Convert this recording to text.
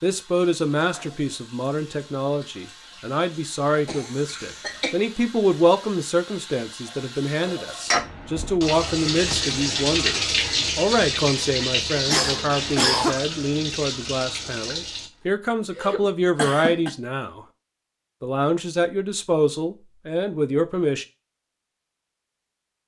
This boat is a masterpiece of modern technology, and I'd be sorry to have missed it. Many people would welcome the circumstances that have been handed us, just to walk in the midst of these wonders. All right, Conseil, my friend, the carpenter said, leaning toward the glass panel. Here comes a couple of your varieties now. The lounge is at your disposal, and with your permission,